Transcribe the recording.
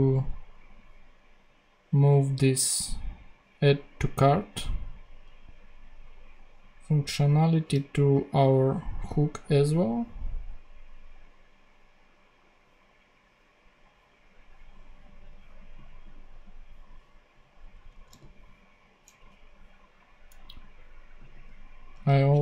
move this add to cart functionality to our hook as well. I